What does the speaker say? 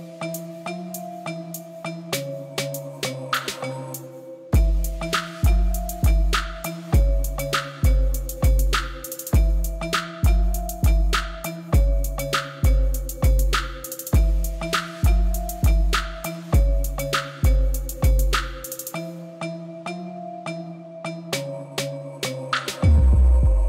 (no speech)